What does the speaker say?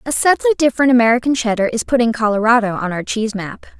A subtly different American cheddar is putting Colorado on our cheese map.